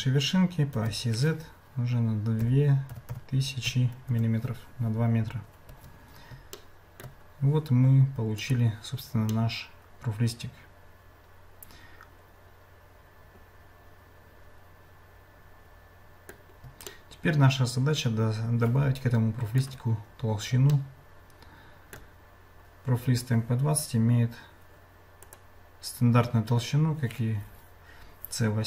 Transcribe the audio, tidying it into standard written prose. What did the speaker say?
Вершинки по оси Z уже на 2000 миллиметров, на 2 метра. Вот мы получили, собственно, наш пруфлистик. Теперь наша задача добавить к этому пруфлистику толщину. Пруфлист МП20 имеет стандартную толщину, как и C8.